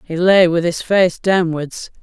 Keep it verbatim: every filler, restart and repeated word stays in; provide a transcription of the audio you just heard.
He lay with his face downwards,